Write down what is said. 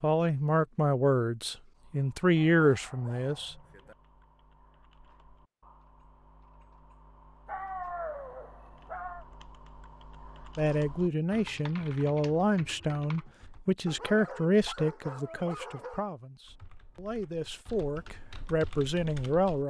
Polly, mark my words. In 3 years from this, that agglutination of yellow limestone, which is characteristic of the coast of Provence, lay this fork representing the railroad